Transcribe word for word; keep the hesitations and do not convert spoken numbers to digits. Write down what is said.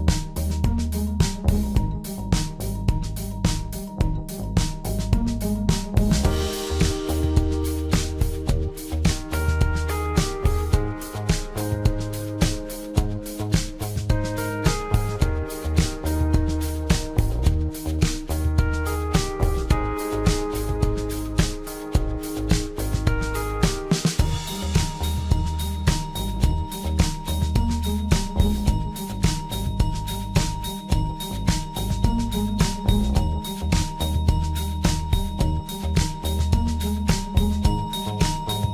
(no speech)